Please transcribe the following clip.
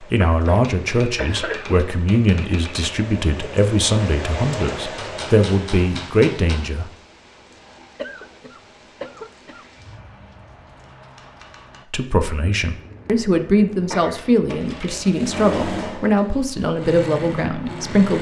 In our larger churches, where communion is distributed every Sunday to hundreds, there would be great danger. To profanation. Who had breathed themselves freely in the preceding struggle were now posted on a bit of level ground, sprinkled